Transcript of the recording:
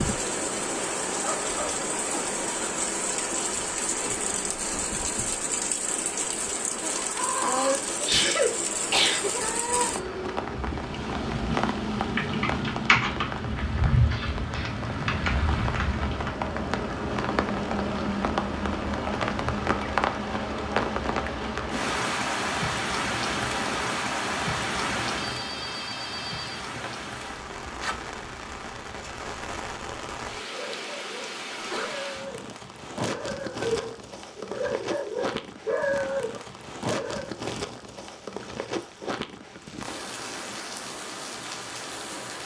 (no speech)